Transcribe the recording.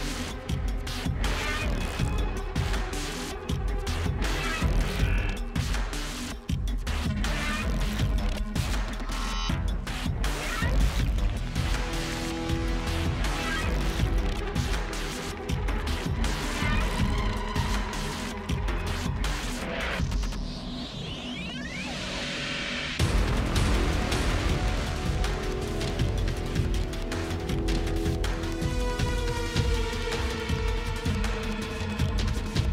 (no speech)